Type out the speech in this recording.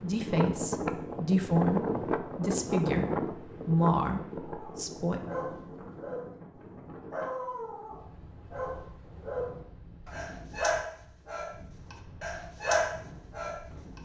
deface, deform, disfigure, mar, spoil.